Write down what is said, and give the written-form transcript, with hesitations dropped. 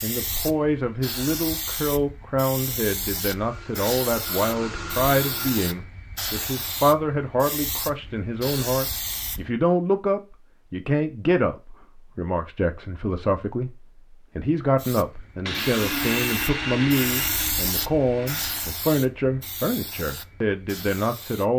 In the poise of his little curl-crowned head did there not sit all that wild pride of being which his father had hardly crushed in his own heart? "If you don't look up, you can't get up," remarks Jackson philosophically. And he's gotten up, and the sheriff came and took my mule, and the corn, and furniture. Furniture? Said, did there not sit all